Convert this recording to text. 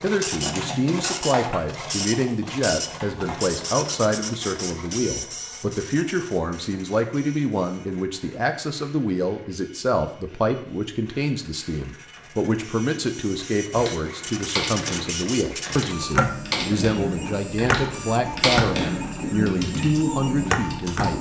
Hitherto, the steam supply pipe emitting the jet has been placed outside of the circle of the wheel, but the future form seems likely to be one in which the axis of the wheel is itself the pipe which contains the steam, but which permits it to escape outwards to the circumference of the wheel. Emergency resembled a gigantic black catamaran nearly 200 feet in height.